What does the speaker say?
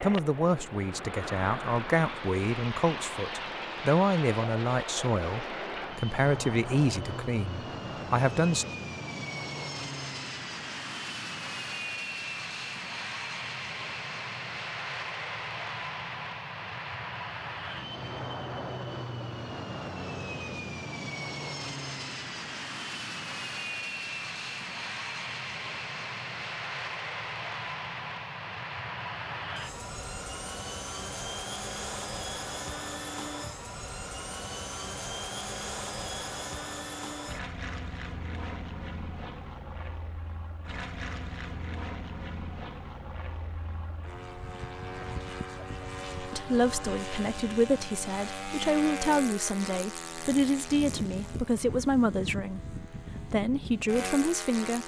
Some of the worst weeds to get out are goutweed and coltsfoot. Though I live on a light soil, comparatively easy to clean. I have done love story connected with it, he said, which I will tell you someday, but it is dear to me because it was my mother's ring. Then he drew it from his finger